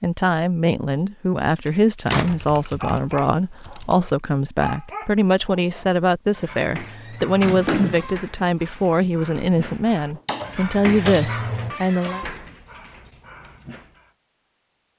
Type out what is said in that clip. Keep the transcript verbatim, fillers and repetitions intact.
In time, Maitland, who after his time has also gone abroad, also comes back. Pretty much what he said about this affair, that when he was convicted the time before, he was an innocent man. I can tell you this, and the